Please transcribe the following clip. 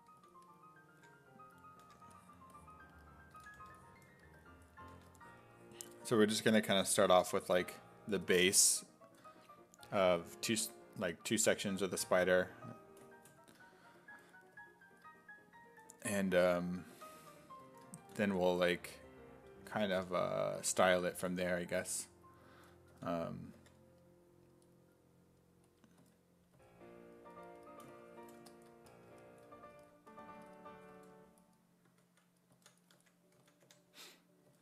So we're just gonna kind of start off with like the base of two sections of the spider, and then we'll like kind of style it from there, I guess.